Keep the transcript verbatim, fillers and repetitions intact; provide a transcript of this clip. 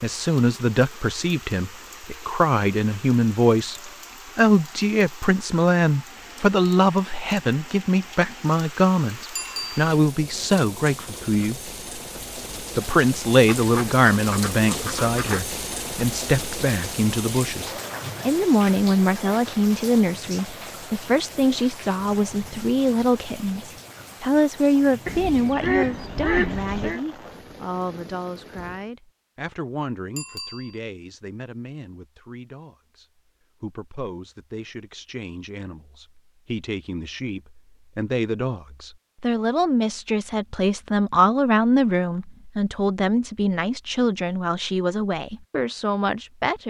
As soon as the duck perceived him, it cried in a human voice, "Oh dear Prince Milan, for the love of heaven give me back my garment, and I will be so grateful to you." The prince laid the little garment on the bank beside her, and stepped back into the bushes. In the morning, when Marcella came to the nursery, the first thing she saw was the three little kittens. "Tell us where you have been and what you have done, Raggedy," all the dolls cried. After wandering for three days, they met a man with three dogs, who proposed that they should exchange animals, he taking the sheep, and they the dogs. Their little mistress had placed them all around the room, and told them to be nice children while she was away. "We're so much better